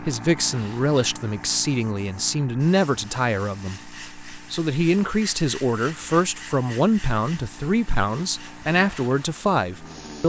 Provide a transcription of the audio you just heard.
His vixen relished them exceedingly, and seemed never to tire of them, so that he increased his order first from 1 pound to 3 pounds, and afterward to 5.